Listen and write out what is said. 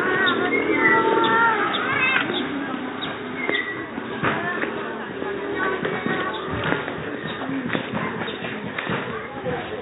(no speech)